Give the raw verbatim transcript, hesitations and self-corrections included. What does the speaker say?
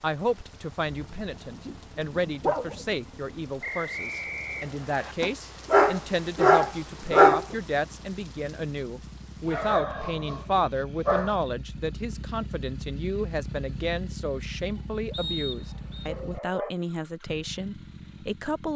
I hoped to find you penitent, and ready to forsake your evil courses, and in that case, intended to help you to pay off your debts and begin anew, without paining father with the knowledge that his confidence in you has been again so shamefully abused." Without any hesitation, a couple